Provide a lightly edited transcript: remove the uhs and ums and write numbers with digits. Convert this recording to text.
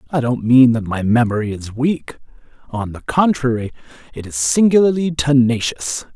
I don't mean that my memory is weak. On the contrary, it is singularly tenacious.